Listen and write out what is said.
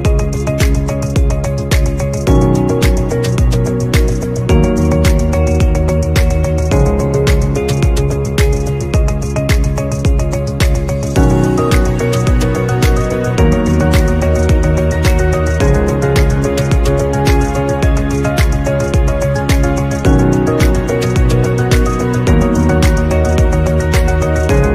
(no speech)